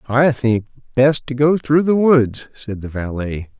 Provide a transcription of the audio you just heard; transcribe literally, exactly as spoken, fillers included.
"I think best to go through the woods," said the valet.